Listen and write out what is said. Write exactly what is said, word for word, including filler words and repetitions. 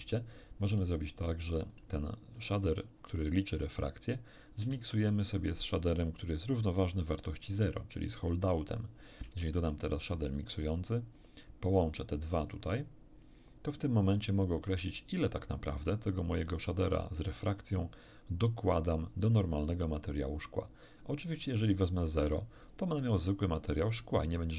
możemy zrobić tak, że ten shader, który liczy refrakcję, zmiksujemy sobie z shaderem, który jest równoważny wartości zero, czyli z holdoutem. Jeżeli dodam teraz shader miksujący, połączę te dwa tutaj, to w tym momencie mogę określić, ile tak naprawdę tego mojego shadera z refrakcją dokładam do normalnego materiału szkła. Oczywiście, jeżeli wezmę zero, to będę miał zwykły materiał szkła i nie będzie